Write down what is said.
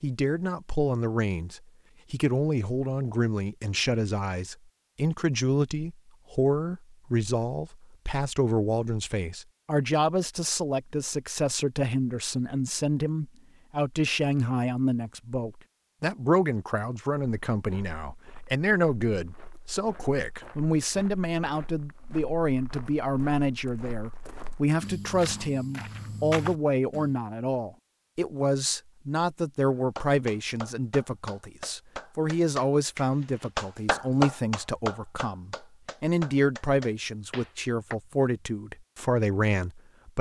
He dared not pull on the reins. He could only hold on grimly and shut his eyes. Incredulity, horror, resolve passed over Waldron's face. Our job is to select a successor to Henderson and send him out to Shanghai on the next boat. That Brogan crowd's running the company now, and they're no good. So quick. When we send a man out to the Orient to be our manager there, we have to trust him all the way or not at all. It was not that there were privations and difficulties, for he has always found difficulties only things to overcome, and endured privations with cheerful fortitude. Far they ran,